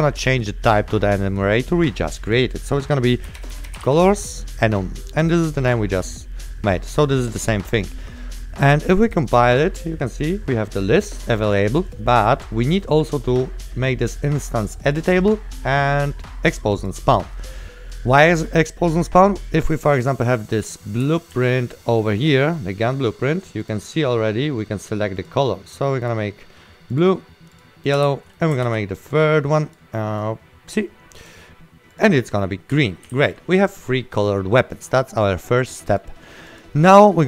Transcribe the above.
I'm gonna change the type to the enumerator we just created. So it's gonna be colors enum, and this is the name we just made. So this is the same thing. And if we compile it, you can see we have the list available, but we need also to make this instance editable and expose and spawn. Why is expose and spawn? If we, for example, have this blueprint over here, the GAN blueprint, you can see already we can select the color. So we're gonna make blue, yellow, and we're gonna make the third one, see, and it's gonna be green. Great, we have 3 colored weapons. That's our first step. Now we're